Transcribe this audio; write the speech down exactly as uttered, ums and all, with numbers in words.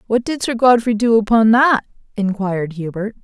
"What did Sir Godfrey do upon that?" inquired Hubert.